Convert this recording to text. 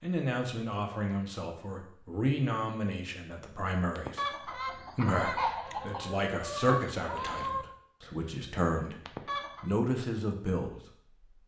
an announcement offering himself for re-nomination at the primaries. It's like a circus advertisement, which is termed Notices of Bills.